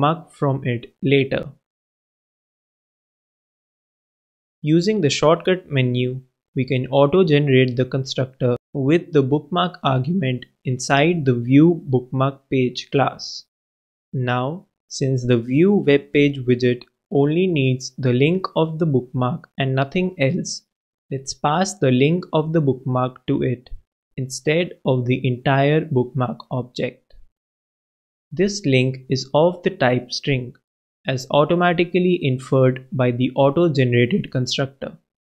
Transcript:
mark from it later. Using the shortcut menu, we can auto-generate the constructor with the bookmark argument inside the View Bookmark Page class. Now, since the View Web Page widget only needs the link of the bookmark and nothing else, let's pass the link of the bookmark to it instead of the entire bookmark object. This link is of the type string, as automatically inferred by the auto-generated constructor.